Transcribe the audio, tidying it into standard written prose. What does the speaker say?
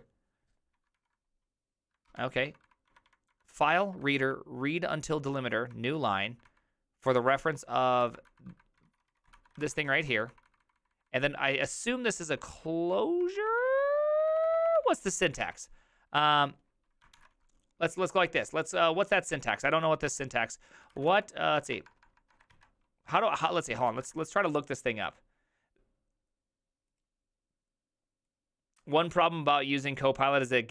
Okay. File, reader, read until delimiter, new line, for the reference of this thing right here. And then I assume this is a closure? What's the syntax? Let's go like this. What's that syntax? I don't know what this syntax. What? Let's see. Let's see. Hold on. Let's try to look this thing up. One problem about using Copilot is it